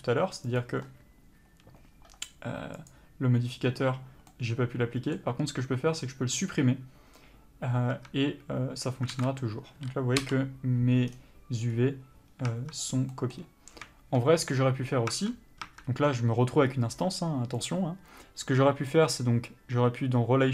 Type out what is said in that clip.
tout à l'heure, c'est-à-dire que le modificateur, j'ai pas pu l'appliquer. Par contre, ce que je peux faire, c'est que je peux le supprimer et ça fonctionnera toujours. Donc là, vous voyez que mes UV sont copiés. En vrai, ce que j'aurais pu faire aussi, donc là, je me retrouve avec une instance, hein, attention. Hein. Ce que j'aurais pu faire, c'est donc, j'aurais pu dans Relay